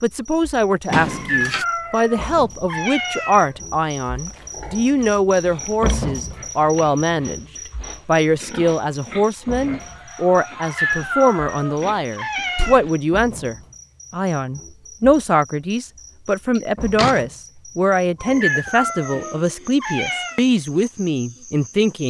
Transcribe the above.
But suppose I were to ask you, by the help of which art, Ion, do you know whether horses are well managed? By your skill as a horseman, or as a performer on the lyre? What would you answer? Ion: No, Socrates, but from Epidaurus, where I attended the festival of Asclepius. Please with me in thinking